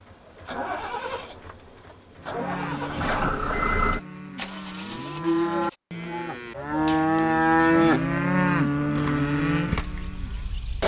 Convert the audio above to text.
(no speech)